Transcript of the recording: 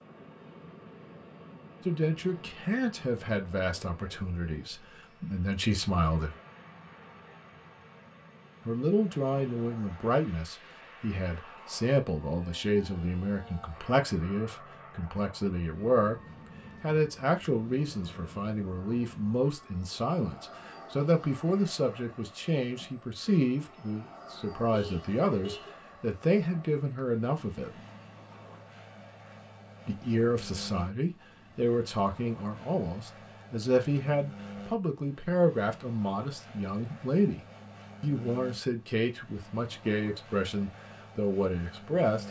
Mr. Densher can't have had vast opportunities. And then she smiled. Her little dry New England brightness, he had sampled all the shades of the American complexity, if complexity it were, had its actual reasons for finding relief most in silence, so that before the subject was changed he perceived, with surprise at the others, that they had given her enough of it. The ear of society, they were talking almost as if he had publicly paragraphed a modest young lady. "You are," said Kate, with much gay expression, though what it expressed